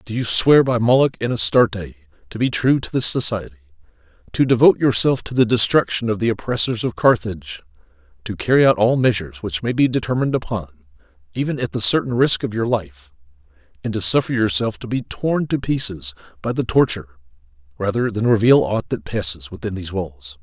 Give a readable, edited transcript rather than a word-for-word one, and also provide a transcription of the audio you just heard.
Do you swear by Moloch and Astarte to be true to this society, to devote yourself to the destruction of the oppressors of Carthage, to carry out all measures which may be determined upon, even at the certain risk of your life, and to suffer yourself to be torn to pieces by the torture, rather than reveal aught that passes within these walls?